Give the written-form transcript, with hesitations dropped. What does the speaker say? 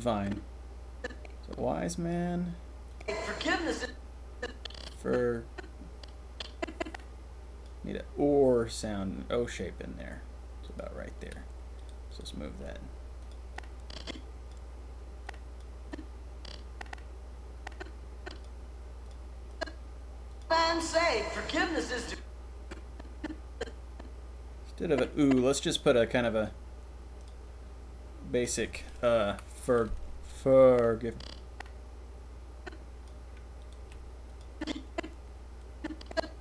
Fine. So wise man. Forgiveness. For need an or sound, an O shape in there. It's about right there. So let's move that. Man say forgiveness is. Instead of an ooh, let's just put a kind of a basic forgive.